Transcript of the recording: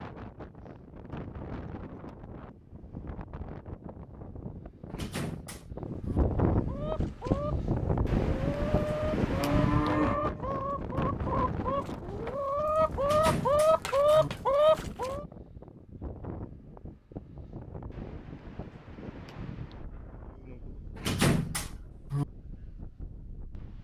(no speech)